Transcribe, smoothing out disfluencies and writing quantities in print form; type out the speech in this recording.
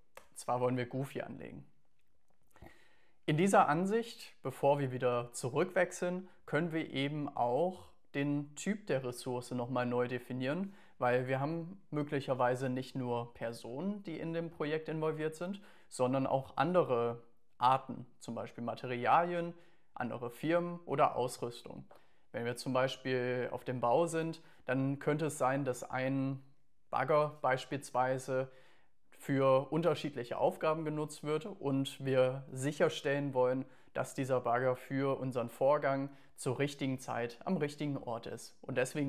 Zwar wollen wir Goofy anlegen. In dieser Ansicht, bevor wir wieder zurückwechseln, können wir eben auch den Typ der Ressource nochmal neu definieren, weil wir haben möglicherweise nicht nur Personen, die in dem Projekt involviert sind, sondern auch andere Arten, zum Beispiel Materialien, andere Firmen oder Ausrüstung. Wenn wir zum Beispiel auf dem Bau sind, dann könnte es sein, dass ein Bagger beispielsweise für unterschiedliche Aufgaben genutzt wird und wir sicherstellen wollen, dass dieser Bagger für unseren Vorgang zur richtigen Zeit am richtigen Ort ist. Und deswegen